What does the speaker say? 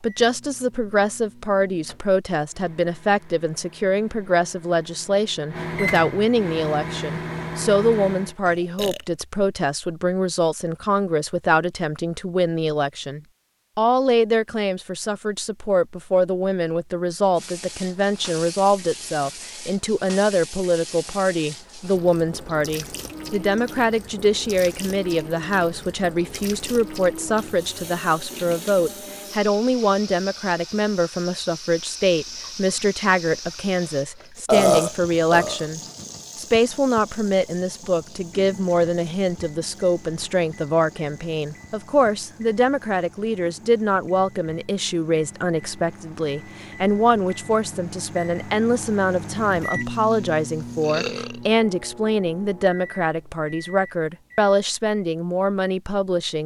But just as the Progressive Party's protest had been effective in securing progressive legislation without winning the election, so the Woman's Party hoped its protest would bring results in Congress without attempting to win the election. All laid their claims for suffrage support before the women, with the result that the convention resolved itself into another political party, the Woman's Party. The Democratic Judiciary Committee of the House, which had refused to report suffrage to the House for a vote, had only one Democratic member from a suffrage state, Mr. Taggart of Kansas, standing for re-election. Space will not permit in this book to give more than a hint of the scope and strength of our campaign. Of course, the Democratic leaders did not welcome an issue raised unexpectedly, and one which forced them to spend an endless amount of time apologizing for and explaining the Democratic Party's record. Relish spending more money publishing